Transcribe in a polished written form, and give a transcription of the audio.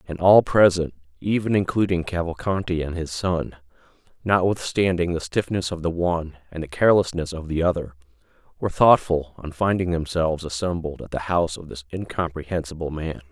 and all present, even including Cavalcanti and his son, notwithstanding the stiffness of the one and the carelessness of the other, were thoughtful on finding themselves assembled at the house of this incomprehensible man.